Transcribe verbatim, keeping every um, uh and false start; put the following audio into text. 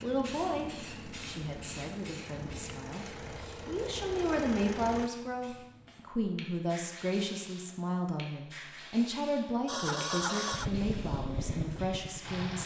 "Little boy," she had said with a friendly smile, "will you show me where the Mayflowers grow?" The Queen, who thus graciously smiled on him, and chattered blithely as they searched for Mayflowers in the fresh spring